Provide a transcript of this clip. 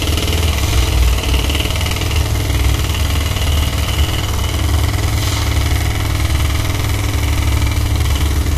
(no speech)